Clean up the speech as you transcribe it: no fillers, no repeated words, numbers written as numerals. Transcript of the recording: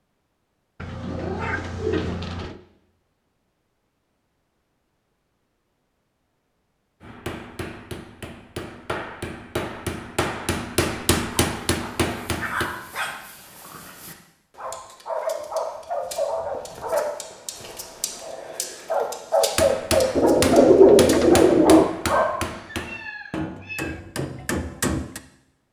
(no speech)